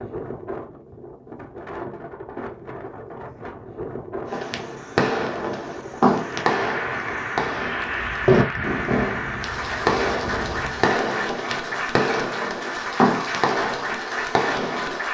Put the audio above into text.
(no speech)